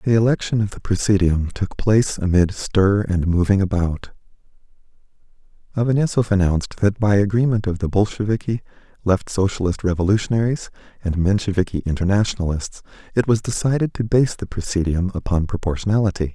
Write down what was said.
The election of the Presidium took place amid stir and moving about. Avanessov announced that by agreement of the Bolsheviki, left socialist revolutionaries, and Mensheviki internationalists, it was decided to base the Presidium upon proportionality.